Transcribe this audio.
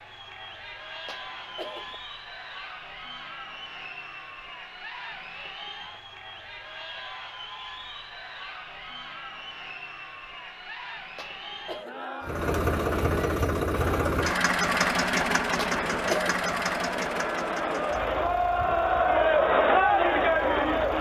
(no speech)